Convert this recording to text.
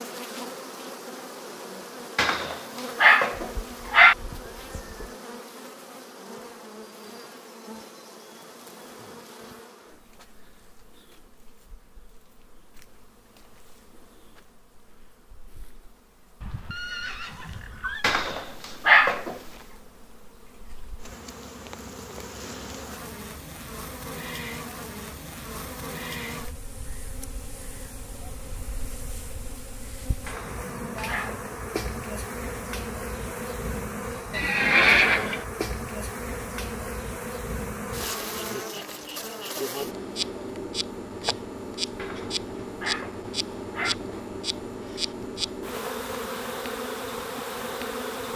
(no speech)